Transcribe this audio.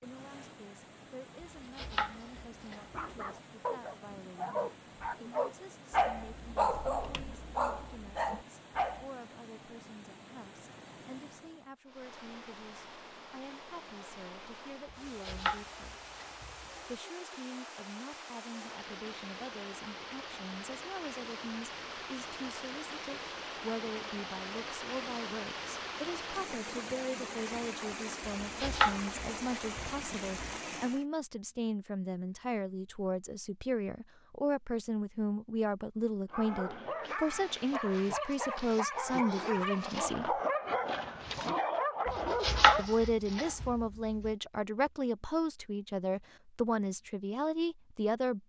In the last case, there is a method of manifesting that interest without violating it. It consists in making use employees or domestics, or of other persons of house, and of saying afterwards when introduced, "I am happy, sir, to hear that you are in good health." The surest means of not having the approbation of others in actions as well as other things is to solicit it, whether it be by looks or by words. It is proper to vary the phraseology of these formal questions as much as possible, and we must abstain from them entirely towards a superior, or a person with whom we are but little acquainted, for such inquiries presuppose some degree of intimacy. Avoided in this form of language are directly opposed to each other. The one is triviality, the other